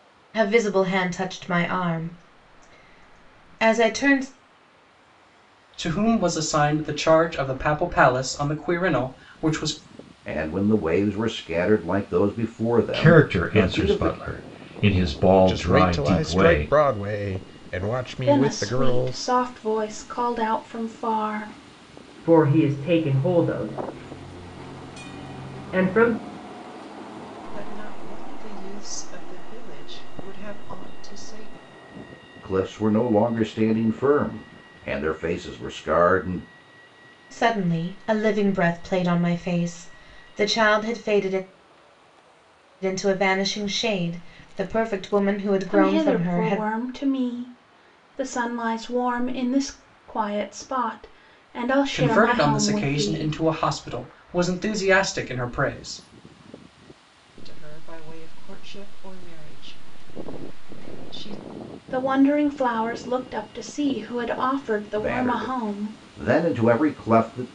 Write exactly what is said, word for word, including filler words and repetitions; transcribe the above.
A visible hand touched my arm. As I turned... To whom was assigned the charge of the Papal Palace on the Quirinal, which was... And when the waves were scattered like those before them... Character, answers Butler, in his bald, Just dry, wait till deep I strike way. Broadway, and watch me then with the girls. Then a sweet, soft voice called out from far, for he is taken hold of. And from... But not one of the youths of the village would have aught to say. Cliffs were no longer standing firm, and their faces were scarred and... Suddenly, a living breath played on my face. The child had faded it into a vanishing shade. The perfect woman who had grown hither, from her had... worm, to me. The sun lies warm in this quiet spot, and I'll share Converted my home on this occasion with into a hospital, was enthusiastic in her praise. To her by way of courtship or marriage. She... The wondering flowers looked up to see who had offered the worm a home. Then into every cleft that